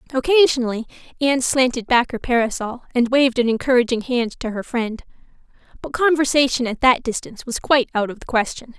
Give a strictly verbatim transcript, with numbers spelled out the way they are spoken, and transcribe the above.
Occasionally, Anne slanted back her parasol and waved an encouraging hand to her friend. But conversation at that distance was quite out of the question.